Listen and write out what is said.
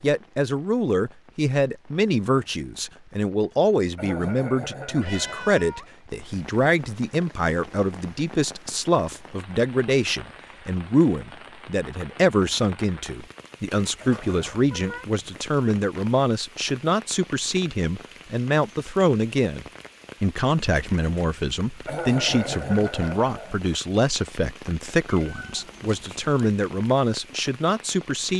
Yet, as a ruler, he had many virtues, and it will always be remembered to his credit that he dragged the empire out of the deepest slough of degradation and ruin that it had ever sunk into. The unscrupulous regent was determined that Romanus should not supersede him and mount the throne again. In contact metamorphism, thin sheets of molten rock produce less effect than thicker ones. It was determined that Romanus should not supersede